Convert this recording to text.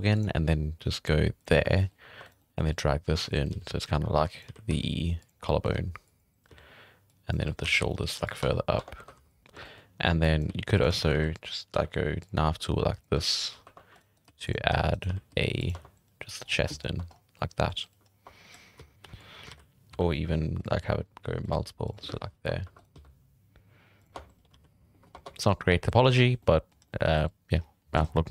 again, and then just go there, and then drag this in, so it's kind of like the collarbone, and then with the shoulders like further up. And then you could also just like go knife tool like this to add just the chest in like that, or even like have it go multiple, so like there. It's not great topology, but yeah, look